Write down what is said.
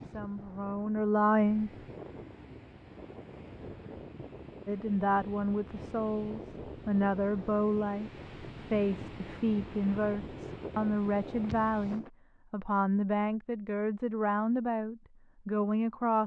Some prone or lying, and that one with the souls, another bow-like, face to feet inverts, on the wretched valley, upon the bank that girds it round about, going across